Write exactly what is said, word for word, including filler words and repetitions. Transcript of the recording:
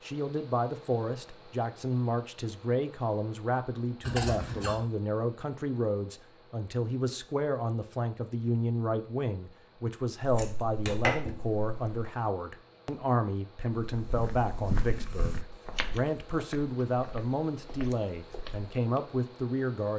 Shielded by the forest, Jackson marched his gray columns rapidly to the left along the narrow country roads until he was square on the flank of the Union right wing, which was held by the eleventh Corps under Howard. Army, Pemberton fell back on Vicksburg. Grant pursued without a moment's delay and came up with the rear guard